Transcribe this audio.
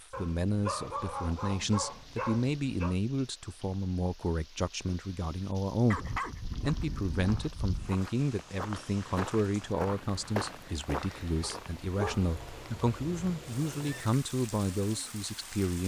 the manners of different nations, that we may be enabled to form a more correct judgment regarding our own, and be prevented from thinking that everything contrary to our customs is ridiculous and irrational, a conclusion usually come to by those whose experience